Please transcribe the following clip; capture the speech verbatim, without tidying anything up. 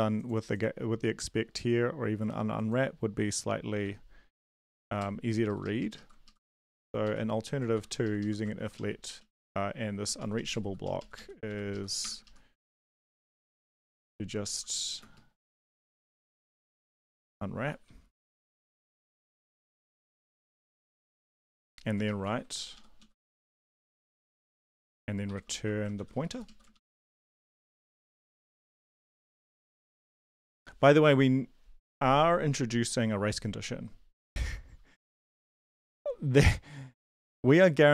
done with the with the expect here or even an unwrap would be slightly um, easier to read. So an alternative to using an if let uh, and this unreachable block is to just unwrap and then write and then return the pointer. By the way, we are introducing a race condition. the, we are guaranteed